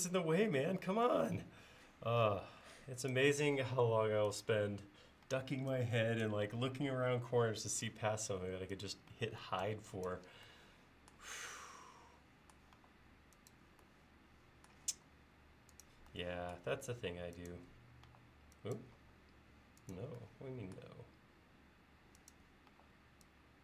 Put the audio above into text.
in the way, man. Come on. It's amazing how long I will spend ducking my head and like looking around corners to see past something that I could just hit hide for. Yeah, that's the thing I do. Oop. No. What do you mean no?